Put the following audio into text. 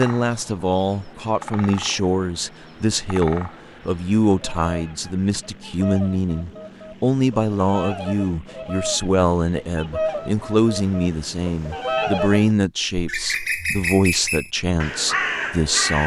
Then last of all, caught from these shores, this hill, of you, O tides, the mystic human meaning, only by law of you, your swell and ebb, enclosing me the same, the brain that shapes, the voice that chants this song.